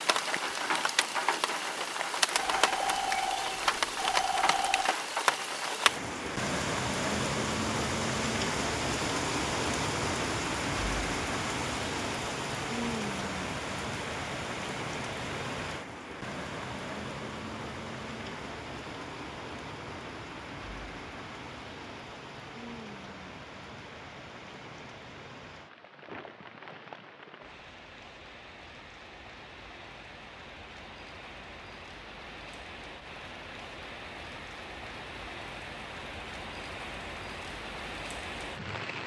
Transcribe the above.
(no speech)